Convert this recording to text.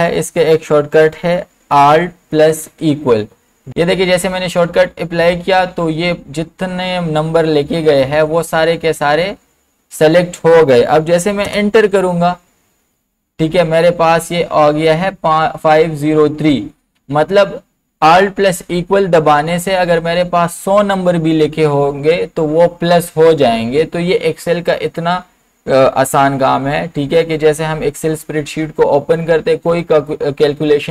है इसका एक शॉर्टकट है Alt+Equal। ये देखिए जैसे मैंने शॉर्टकट अप्लाई किया तो ये जितने नंबर लेके गए हैं वो सारे के सारे सेलेक्ट हो गए। अब जैसे मैं एंटर करूंगा, ठीक है, मेरे पास ये आ गया है 503। मतलब Alt+Equal दबाने से अगर मेरे पास 100 नंबर भी लिखे होंगे तो वो प्लस हो जाएंगे। तो ये एक्सेल का इतना आसान काम है, ठीक है, कि जैसे हम एक्सेल स्प्रेडशीट को ओपन करते कोई कैलकुलेशन